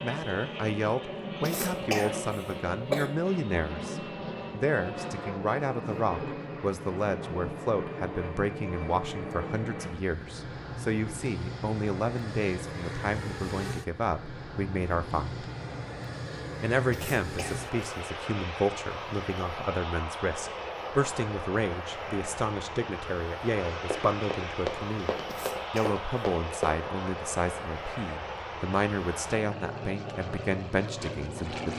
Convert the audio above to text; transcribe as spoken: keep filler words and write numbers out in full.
"Matter?" I yelled. "Wake up, you old son of a gun, we are millionaires." There, sticking right out of the rock, was the ledge where float had been breaking and washing for hundreds of years. So you see, only eleven days from the time we were going to give up, we'd made our find. In every camp is a species of human vulture living off other men's risk. Bursting with rage, the astonished dignitary at Yale was bundled into a canoe. Yellow pebble inside only the size of a pea, the miner would stay on that bank and begin bench diggings into the